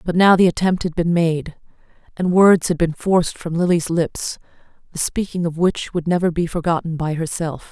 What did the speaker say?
But now the attempt had been made, and words had been forced from Lily's lips, the speaking of which would never be forgotten by herself.